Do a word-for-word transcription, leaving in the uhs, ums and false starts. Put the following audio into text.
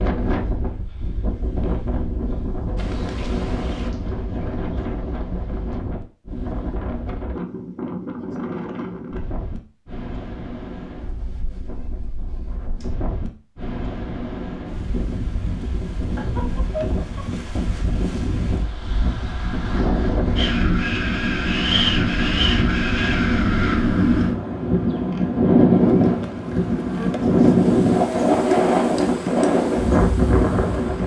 (no speech)